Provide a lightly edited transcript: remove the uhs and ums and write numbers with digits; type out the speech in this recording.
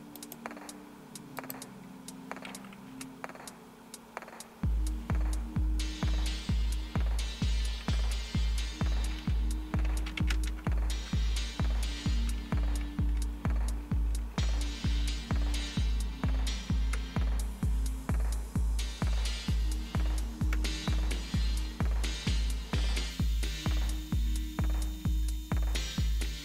(no speech)